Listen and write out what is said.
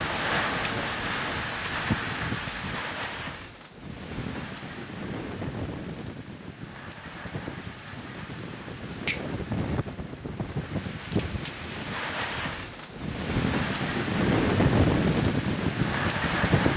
(no speech)